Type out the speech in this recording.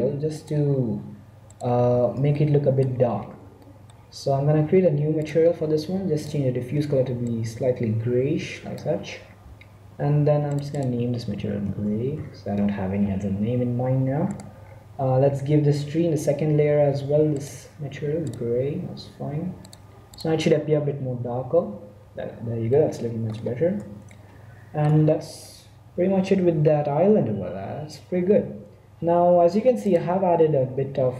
just to make it look a bit dark. So I'm going to create a new material for this one. Just change the diffuse color to be slightly grayish, like such. And then I'm just going to name this material gray, because I don't have any other name in mind now. Let's give this tree in the second layer as well, this material gray. That's fine. So now it should appear a bit more darker. There you go, that's looking much better. And that's pretty much it with that island over there. That's pretty good. Now as you can see, I have added a bit of